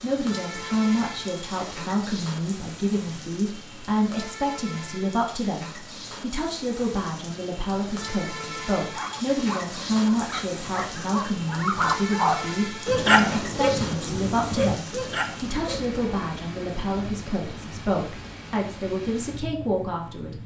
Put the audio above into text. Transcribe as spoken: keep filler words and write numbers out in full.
Nobody knows how much he has helped Malcolm and me by giving us these and expecting us to live up to them. He touched the little badge on the lapel of his coat as he spoke. Nobody knows how much he has helped Malcolm and me by giving us these and expecting us to live up to them. He touched the little badge on the lapel of his coat as he spoke. Besides, they will give us a cakewalk afterward.